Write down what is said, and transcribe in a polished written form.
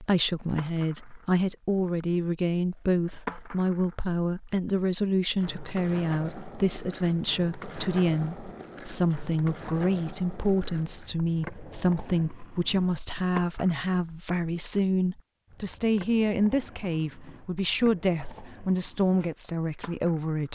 I shook my head. I had already regained both my will power and the resolution to carry out this adventure to the end. Something of great importance to me, something which I must have and have very soon. To stay here in this cave would be sure death when the storm gets directly over it.